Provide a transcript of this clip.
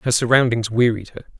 Her surroundings wearied her.